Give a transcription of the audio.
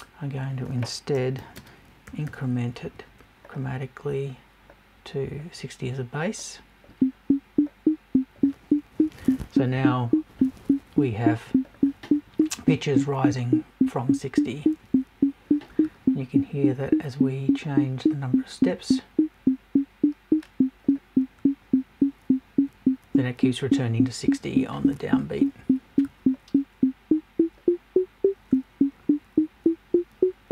I'm going to instead increment it chromatically to 60 as a base. So now we have pitches rising from 60. You can hear that as we change the number of steps, then it keeps returning to 60 on the downbeat.